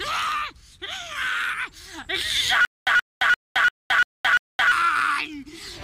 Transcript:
(no speech)